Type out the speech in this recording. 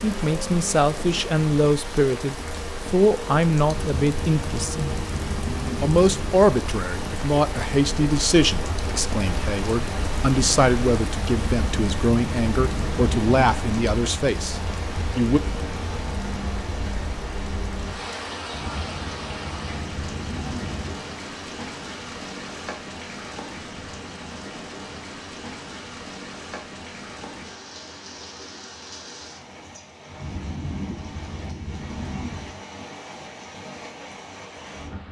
It makes me selfish and low-spirited, for I'm not a bit interesting. A most arbitrary, if not a hasty decision, exclaimed Hayward, undecided whether to give vent to his growing anger or to laugh in the other's face. You would...